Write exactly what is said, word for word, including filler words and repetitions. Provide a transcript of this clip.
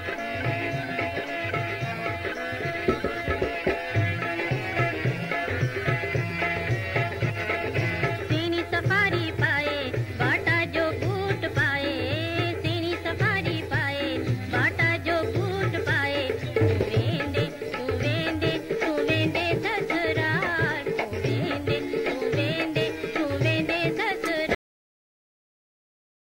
(no speech)